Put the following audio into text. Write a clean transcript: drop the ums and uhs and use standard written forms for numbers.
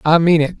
I mean it.